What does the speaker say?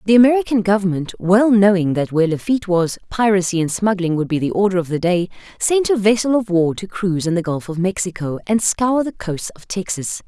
The American government, well knowing that where Lafitte was, piracy and smuggling would be the order of the day, sent a vessel of war to cruise in the Gulf of Mexico and scour the coasts of Texas.